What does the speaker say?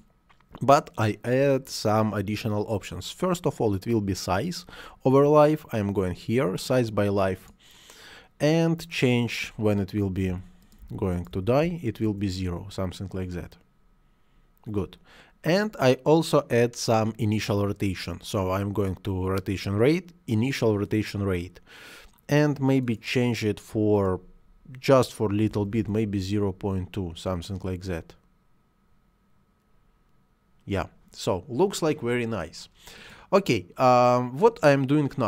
But I add some additional options. First of all, it will be size over life. I'm going here, size by life, and change when it will be going to die. It will be 0, something like that. Good. And I also add some initial rotation. So I'm going to rotation rate, initial rotation rate, and maybe change it for just for a little bit, maybe 0.2, something like that. Yeah, so looks like very nice. Okay, what I'm doing now.